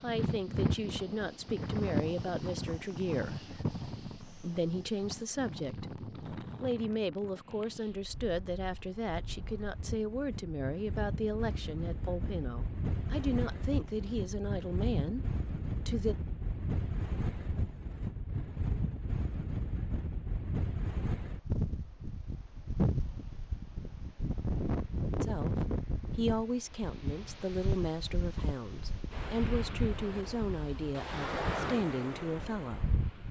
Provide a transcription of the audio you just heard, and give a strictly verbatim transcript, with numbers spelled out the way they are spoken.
I think that you should not speak to Mary about Mister Tregear." Then he changed the subject. Lady Mabel of course understood that after that she could not say a word to Mary about the election at Polpenno. "I do not think that he is an idle man. To the he always countenanced the little master of hounds, and was true to his own idea of standing to a fellow.